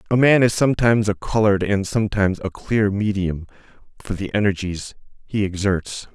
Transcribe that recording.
A man is sometimes a colored and sometimes a clear medium for the energies he exerts.